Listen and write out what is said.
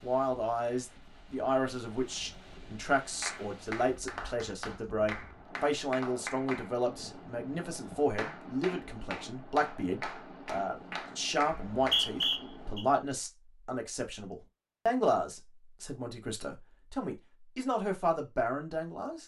wild eyes, the irises of which contracts or dilates at pleasure, said Debray. Facial angles strongly developed, magnificent forehead, livid complexion, black beard, sharp and white teeth, politeness unexceptionable. Danglars, said Monte Cristo. Tell me, is not her father Baron Danglars?